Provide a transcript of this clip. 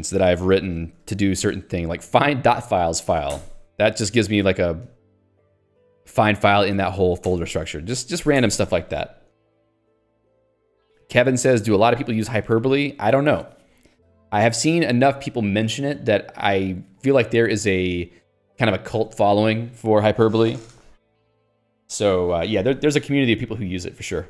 that I've written to do certain thing, like find .files file. That just gives me like a find file in that whole folder structure. Just random stuff like that. Kevin says, do a lot of people use hyperbole? I don't know. I have seen enough people mention it that I feel like there is a kind of a cult following for hyperbole. So yeah, there's a community of people who use it for sure.